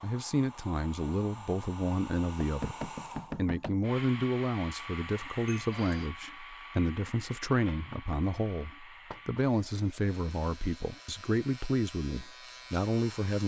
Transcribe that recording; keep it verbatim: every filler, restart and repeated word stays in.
I have seen at times a little both of one and of the other, in making more than due allowance for the difficulties of language and the difference of training. Upon the whole, the balance is in favor of our people. I was greatly pleased with me, not only for having